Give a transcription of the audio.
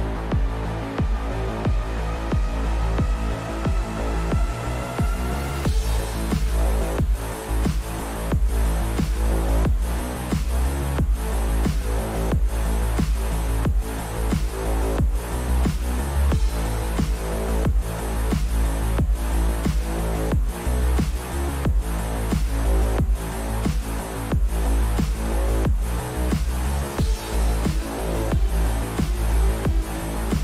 (no speech)